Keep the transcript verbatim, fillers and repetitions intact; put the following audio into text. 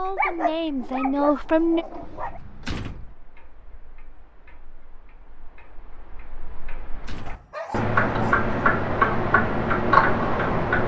All the names I know from...